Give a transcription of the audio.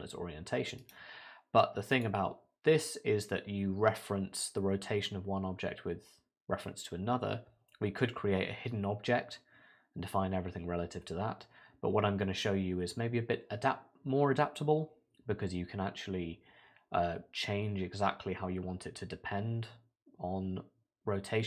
its orientation. But the thing about this is that you reference the rotation of one object with reference to another. We could create a hidden object and define everything relative to that. But what I'm going to show you is maybe a bit more adaptable, because you can actually change exactly how you want it to depend on rotation.